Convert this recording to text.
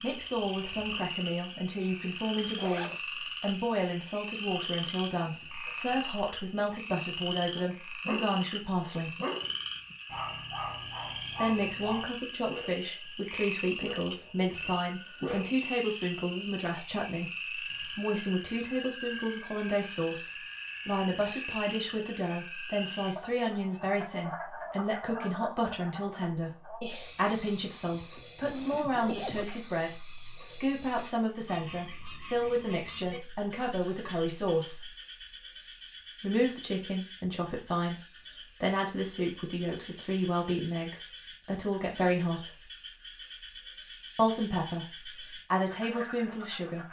Mix all with some cracker meal until you can form into balls and boil in salted water until done. Serve hot with melted butter poured over them and garnish with parsley. Then mix 1 cup of chopped fish with 3 sweet pickles, minced fine, and 2 tablespoonfuls of Madras chutney. Moisten with 2 tablespoonfuls of hollandaise sauce. Line a buttered pie dish with the dough, then slice 3 onions very thin and let cook in hot butter until tender. Add a pinch of salt. Put small rounds of toasted bread, scoop out some of the centre, fill with the mixture and cover with the curry sauce. Remove the chicken and chop it fine. Then add to the soup with the yolks of 3 well-beaten eggs. Let all get very hot. Salt and pepper. Add a tablespoonful of sugar